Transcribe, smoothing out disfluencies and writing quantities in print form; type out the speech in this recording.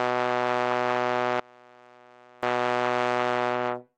(no speech)